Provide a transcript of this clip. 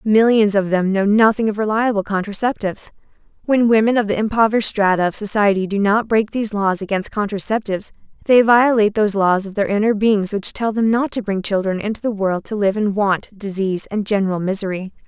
Millions of them know nothing of reliable contraceptives. When women of the impoverished strata of society do not break these laws against contraceptives, they violate those laws of their inner beings which tell them not to bring children into the world to live in want, disease, and general misery.